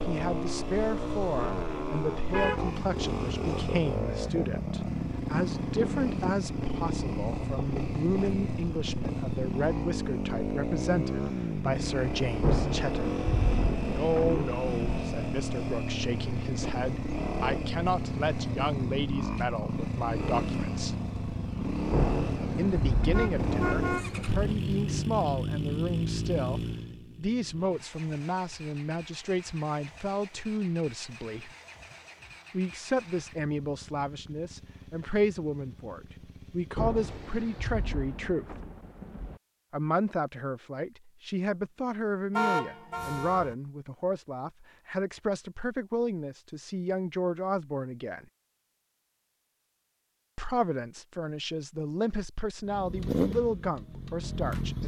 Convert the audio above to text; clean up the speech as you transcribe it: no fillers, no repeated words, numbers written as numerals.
He had the spare form and the pale complexion which became the student, as different as possible from the blooming Englishman of the red-whiskered type represented by Sir James Chetton. "No, no," said Mr. Brooks, shaking his head. "I cannot let young ladies meddle with my documents." In the beginning of dinner, the party being small and the room still, these motes from the mass of the magistrate's mind fell too noticeably. We accept this amiable slavishness and praise the woman for it. We call this pretty treachery truth. A month after her flight, she had bethought her of Amelia, and Rawdon, with a horse laugh, had expressed a perfect willingness to see young George Osborne again. Providence furnishes the limpest personality with a little gump or starch,